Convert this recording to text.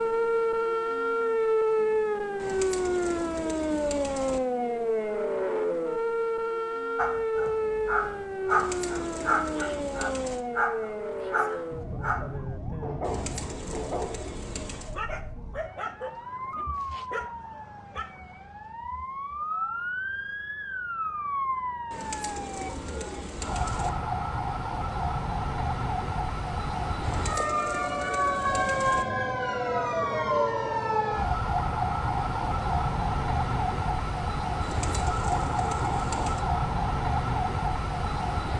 (no speech)